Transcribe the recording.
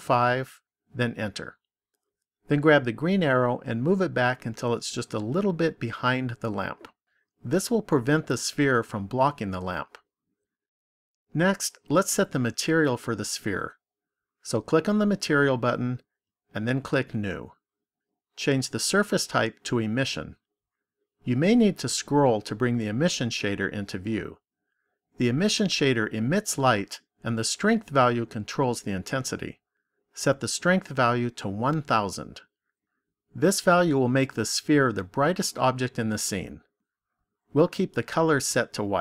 5, then enter. Then grab the green arrow and move it back until it's just a little bit behind the lamp. This will prevent the sphere from blocking the lamp. Next, let's set the material for the sphere. So click on the Material button and then click New. Change the surface type to Emission. You may need to scroll to bring the emission shader into view. The emission shader emits light and the strength value controls the intensity. Set the strength value to 1000. This value will make the sphere the brightest object in the scene. We'll keep the color set to white.